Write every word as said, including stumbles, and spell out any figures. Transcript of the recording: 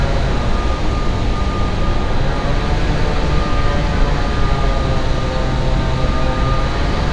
(no speech)